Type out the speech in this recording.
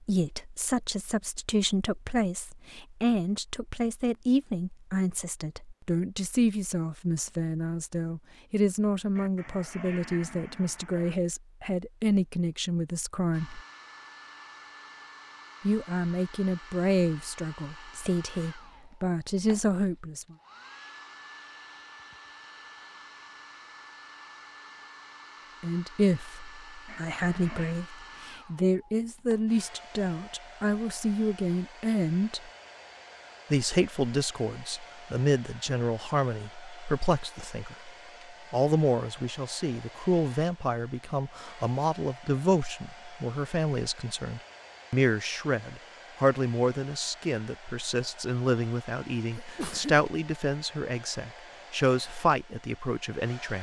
Yet such a substitution took place, and took place that evening, I insisted. Don't deceive yourself, Miss Van Arsdale. It is not among the possibilities that Mr. Grey has had any connection with this crime. You are making a brave struggle, said he, but it is a hopeless one. And if, I hardly breathe, there is the least doubt, I will see you again, and... These hateful discords, amid the general harmony, perplexed the thinker. All the more as we shall see the cruel vampire become a model of devotion where her family is concerned. Mere shred, hardly more than a skin that persists in living without eating, stoutly defends her egg sac, shows fight at the approach of any tramp.